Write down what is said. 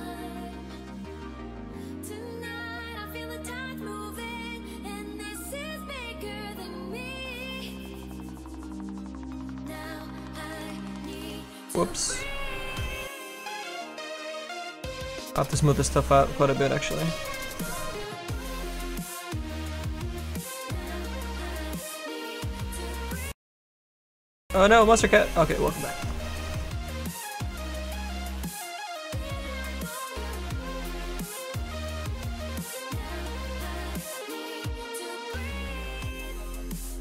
Whoops. I'll have to smooth this stuff out quite a bit actually. Oh no, Monster Cat! Okay, welcome back.